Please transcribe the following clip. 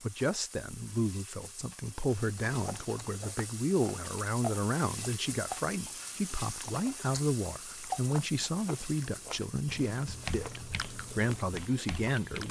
But just then, Lulu felt something pull her down toward where the big wheel went around and around, and she got frightened. She popped right out of the water, and when she saw the 3 duck children, she asked Did. Grandfather Goosey Gander